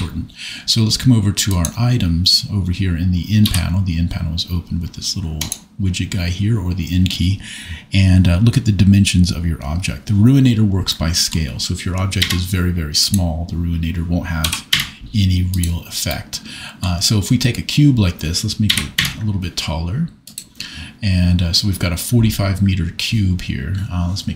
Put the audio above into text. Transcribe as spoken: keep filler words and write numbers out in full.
important. So let's come over to our items over here in the in panel. The in panel is open with this little widget guy here, or the in key, and uh, look at the dimensions of your object. The Ruinator works by scale. So if your object is very, very small, the Ruinator won't have any real effect. Uh, so if we take a cube like this, let's make it a little bit taller. And uh, so we've got a forty-five meter cube here. Uh, let's make